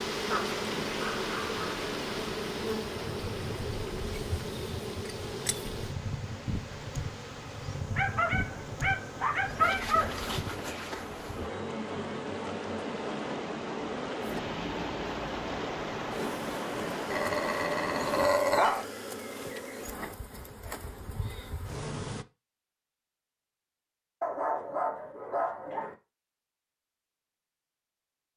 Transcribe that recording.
(no speech)